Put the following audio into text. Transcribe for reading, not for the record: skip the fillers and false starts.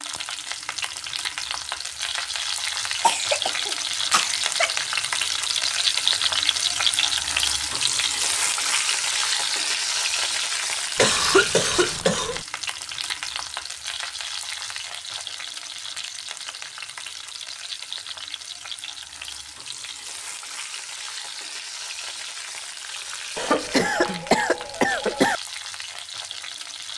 (no speech)